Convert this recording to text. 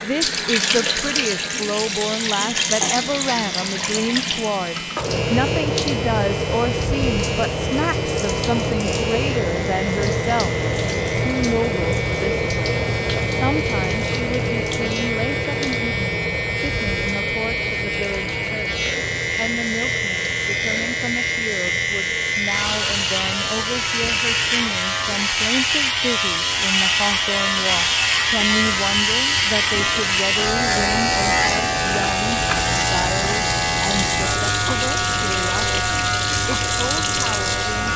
This is the prettiest low-born lass that ever ran on the green sward. Nothing she does or seems but smacks of something greater than herself, too noble for this place. Sometimes she would be seen late of an evening, sitting in the porch of the village church, and the milkmaids returning from the fields would now and then overhear her singing some plaintive ditty in the hawthorn walk. Can we wonder that they could readily win a heart young, desirous, and susceptible curiosity? Its full power rings